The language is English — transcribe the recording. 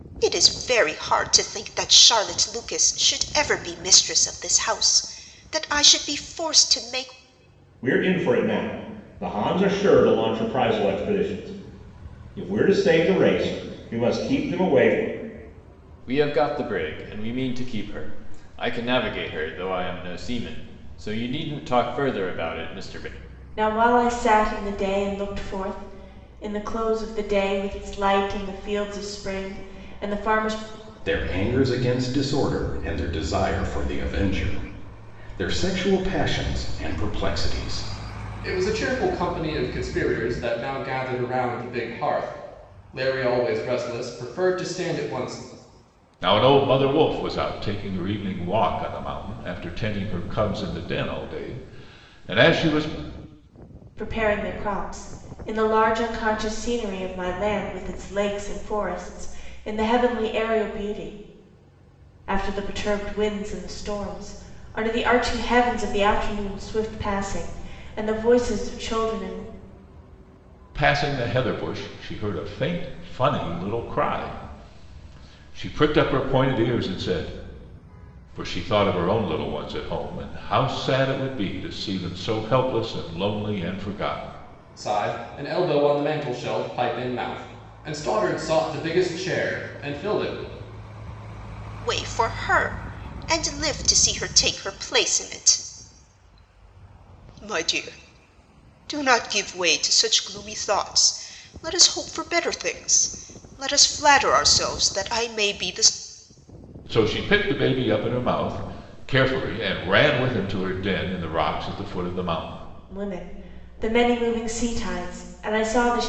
It is very hard to think that Charlotte Lucas should ever be mistress of this house, that I should be forced to make—" "We're in for it now. The Hans are sure to launch reprisal expeditions. If we're to stave the race, we must keep them away from it." "We have got the brig, and we mean to keep her. I can navigate her, though I am no seaman, so you needn't talk further about it, Mr. Bates." Now while I sat in the day and looked forth, in the close of the day with its light in the fields of spring, and the farmers' their angers against disorder and their desire for the avenger, their sexual passions and perplexities. It was a cheerful company of conspirators that now gathered around the big hearth. Larry, always restless, preferred to stand at one side. Now an old mother wolf was out taking her evening walk on the mountain after tending her cubs in the den all day, and as she was preparing the crops, in the large unconscious scenery of my land with its lakes and forests, in the heavenly aerial beauty, after the perturbed winds and the storms, under the arching heavens of the afternoon's swift passing, and the voices of children and passing the heather bush, she heard a faint, funny little cry. She pricked up her pointed ears and said, for she thought of her own little ones at home, and how sad it would be to see them so helpless and lonely and forgotten. Sighed, an elbow on the mantel shelf, pipe in mouth, and Stoddard sought the biggest chair and filled it. Wait for her, and live to see her take her place in it. My dear, do not give way to such gloomy thoughts. Let us hope for better things. Let us flatter ourselves that I may be the... So she picked the baby up in her mouth, carefully, and ran with him to her den in the rocks at the foot of the mountain. Women, the many moving sea tides, and I saw the